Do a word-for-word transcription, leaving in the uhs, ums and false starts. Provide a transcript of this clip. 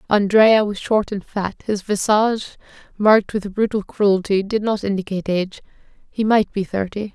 Andrea was short and fat. His visage, marked with brutal cruelty, did not indicate age. He might be thirty.